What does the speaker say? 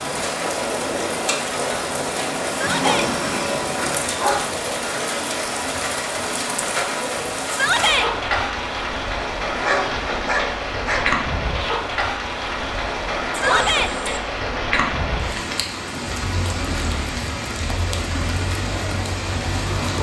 (no speech)